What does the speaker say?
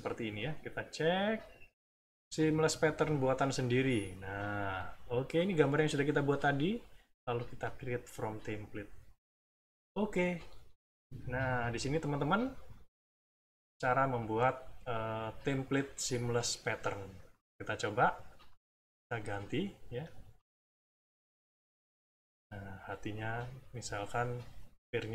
seperti ini ya. Kita cek seamless pattern buatan sendiri. Nah, oke, ini gambar yang sudah kita buat tadi. Lalu kita create from template. Oke. Nah, di sini teman-teman cara membuat template seamless pattern. Kita coba, kita ganti ya. Nah, hatinya misalkan